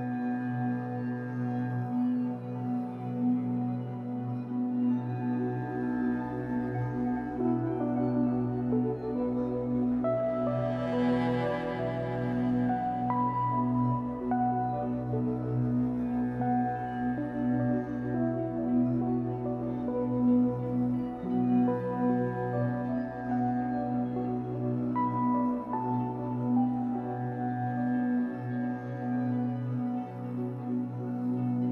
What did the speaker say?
(no speech)